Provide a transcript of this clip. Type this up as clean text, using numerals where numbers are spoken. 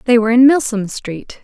They were in Milsom Street.